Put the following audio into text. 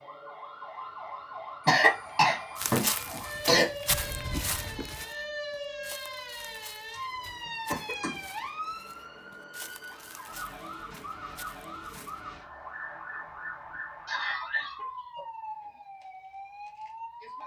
(no speech)